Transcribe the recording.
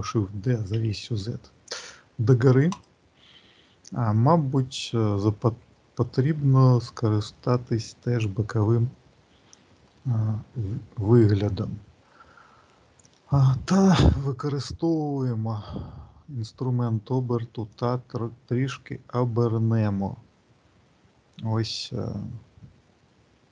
Shift-D за вісю Z до гори. Мабуть, потрібно скористатись теж боковим виглядом. Та використовуємо інструмент оберту та трішки обернемо. Ось